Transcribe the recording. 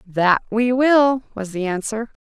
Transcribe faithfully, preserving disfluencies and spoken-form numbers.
"That we will," was the answer.